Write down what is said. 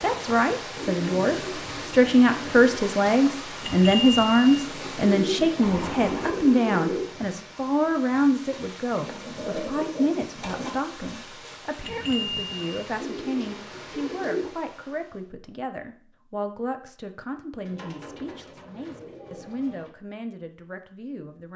"That's right," said the dwarf, stretching out first his legs and then his arms, and then shaking his head up and down and as far round as it would go, for 5 minutes without stopping, apparently with the view of ascertaining if he were quite correctly put together, while Gluck stood contemplating him in speechless amazement. This window commanded a direct view of the